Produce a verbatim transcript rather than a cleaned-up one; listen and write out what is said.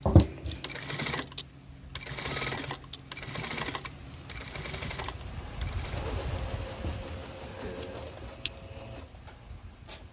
(no speech)